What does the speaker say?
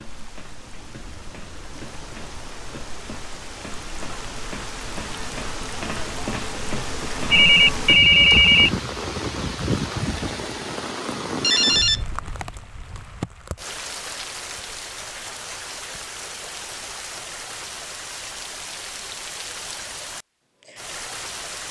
(no speech)